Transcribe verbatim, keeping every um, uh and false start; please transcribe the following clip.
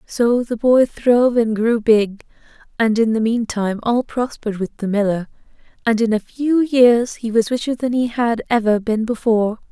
So the boy throve and grew big, and in the meantime all prospered with the miller, and in a few years he was richer than he had ever been before.